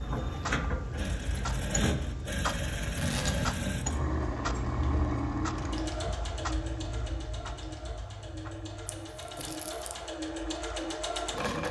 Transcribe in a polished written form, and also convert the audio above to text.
(no speech)